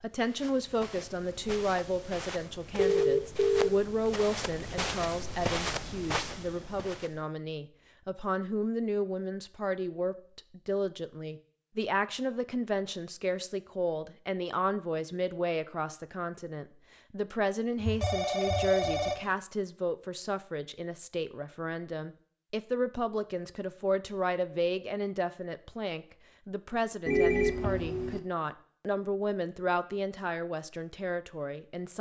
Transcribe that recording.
Attention was focused on the two rival presidential candidates, Woodrow Wilson and Charles Evans Hughes, the Republican nominee, upon whom the new Women's Party worked diligently. The action of the convention scarcely cold, and the envoys midway across the continent, the president hastened to New Jersey to cast his vote for suffrage in a state referendum. If the Republicans could afford to write a vague and indefinite plank, the president and his party could not. Number women throughout the entire Western Territory, and